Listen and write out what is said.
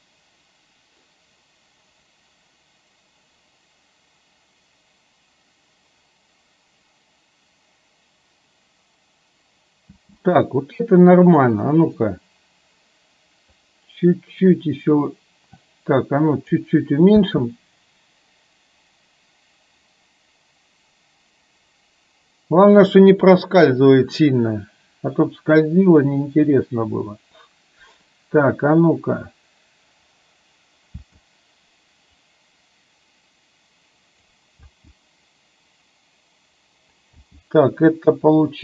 Так, вот это нормально. А ну-ка. Чуть-чуть еще. Так, оно чуть-чуть уменьшим. Главное, что не проскальзывает сильно. А тут скользило, неинтересно было. Так, а ну-ка. Так, это получилось.